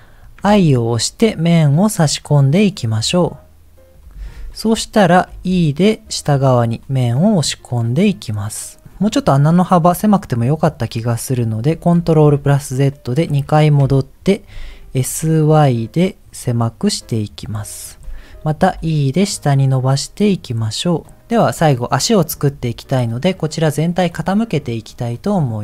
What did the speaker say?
I を押して面を差し込んでいきましょう。そうしたら E で下側に面を押し込んでいきます。もうちょっと穴の幅狭くてもよかった気がするので、Ctrl+Z で2回戻って SY で狭くしていきます。また E で下に伸ばしていきましょう。では最後足を作っていきたいので、こちら全体傾けていきたいと思います。